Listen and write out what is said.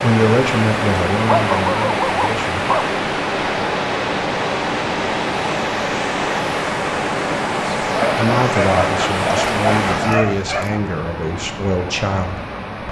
When you're reaching that level, the market artist will display the furious anger of a spoiled child.